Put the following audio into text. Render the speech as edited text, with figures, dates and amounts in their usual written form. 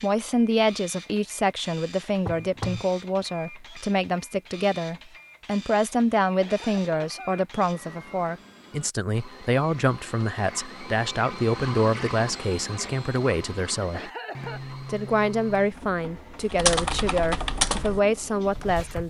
Moisten the edges of each section with the finger dipped in cold water to make them stick together, and press them down with the fingers or the prongs of a fork. Instantly, they all jumped from the hats, dashed out the open door of the glass case, and scampered away to their cellar. Then grind them very fine, together with sugar, if a weight somewhat less than